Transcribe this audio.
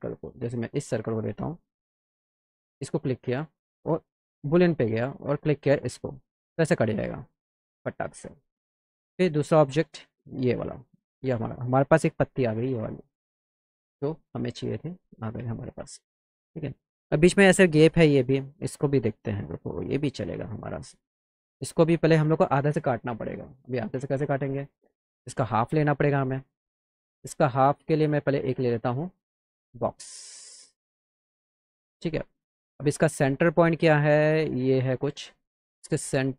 Circle को, जैसे मैं इस सर्कल को लेता हूँ, इसको क्लिक किया और बुलियन पे गया और क्लिक किया इसको, तो ऐसे कट जाएगा फटाक से। फिर दूसरा ऑब्जेक्ट ये वाला, ये हमारे पास एक पत्ती आ गई, ये वाली जो हमें चाहिए थे आ गई हमारे पास, ठीक है। अब बीच में ऐसे गैप है, ये भी, इसको भी देखते हैं, देखो ये भी चलेगा हमारा। इसको भी पहले हम लोग को आधा से काटना पड़ेगा। अभी आधे से कैसे काटेंगे, इसका हाफ लेना पड़ेगा हमें। इसका हाफ के लिए मैं पहले एक ले लेता हूँ बॉक्स, ठीक है। अब इसका सेंटर पॉइंट क्या है, ये है कुछ, इसके